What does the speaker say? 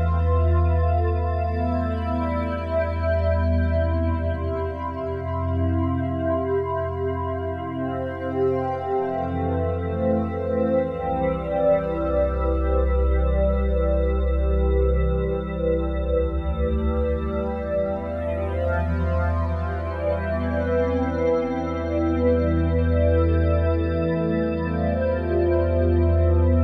(no speech)